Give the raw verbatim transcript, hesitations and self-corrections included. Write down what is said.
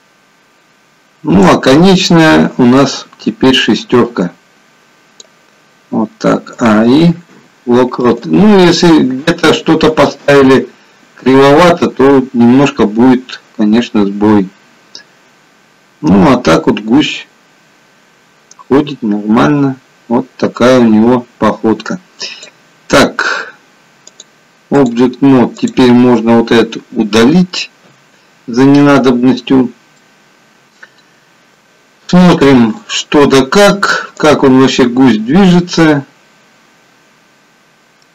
Ну, а конечная у нас теперь шестерка. Вот так. А, и локрот. Ну, если где-то что-то поставили кривовато, то немножко будет, конечно, сбой. Ну, а так вот гусь ходит нормально. Вот такая у него походка. Так. Object Mode. Теперь можно вот это удалить за ненадобностью. Смотрим, что да как. Как он вообще гусь движется.